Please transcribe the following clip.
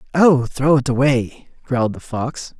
"Oh, throw it away," growled the fox.